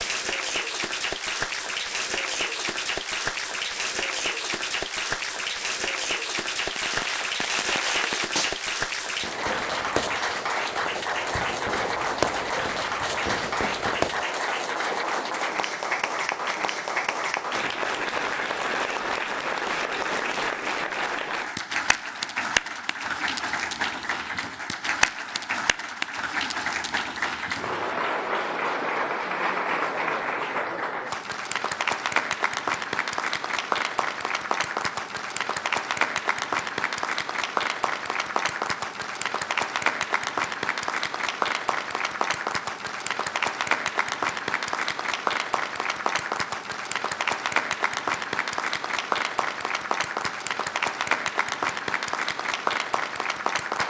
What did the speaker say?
(no speech)